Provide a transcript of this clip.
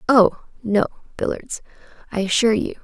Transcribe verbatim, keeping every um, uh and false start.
Oh, no, Billards. I assure you,